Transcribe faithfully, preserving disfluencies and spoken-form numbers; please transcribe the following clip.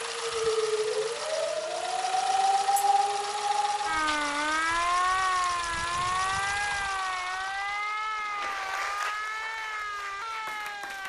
(no speech)